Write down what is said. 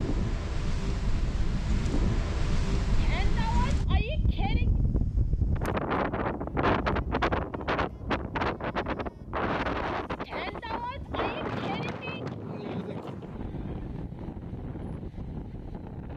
(no speech)